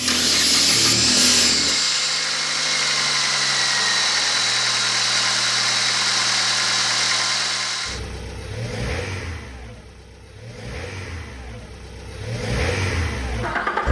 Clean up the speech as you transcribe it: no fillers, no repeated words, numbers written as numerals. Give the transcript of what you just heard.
(no speech)